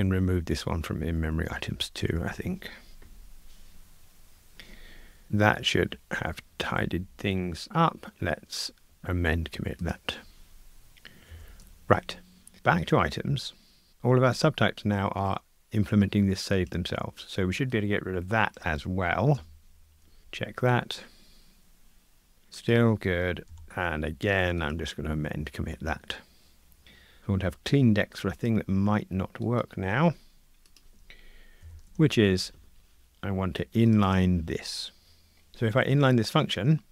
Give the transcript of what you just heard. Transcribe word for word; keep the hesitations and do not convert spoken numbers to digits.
And remove this one from in-memory items too, I think. That should have tidied things up. Let's amend commit that. Right, back to items. All of our subtypes now are implementing this save themselves. So we should be able to get rid of that as well. Check that. Still good. And again, I'm just going to amend commit that. We want to have clean index for a thing that might not work now, which is I want to inline this. So if I inline this function,